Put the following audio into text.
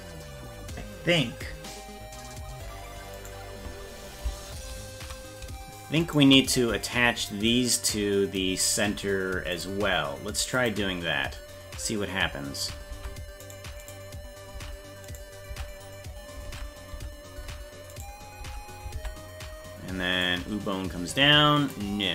I think we need to attach these to the center as well. Let's try doing that. See what happens. And then Ubone comes down. No.